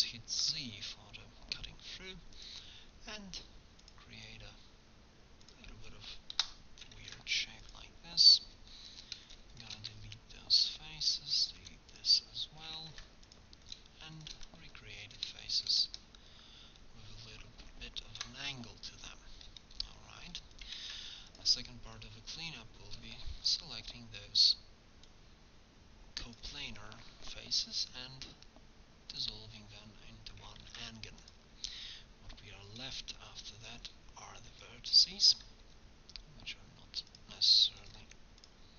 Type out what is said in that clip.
hit Z for the cutting through, and create a little bit of weird shape like this. I'm gonna delete those faces, delete this as well, and recreate the faces with a little bit of an angle to them. Alright. The second part of the cleanup will be selecting those coplanar faces and dissolving them into one angle. What we are left after that are the vertices, which are not necessarily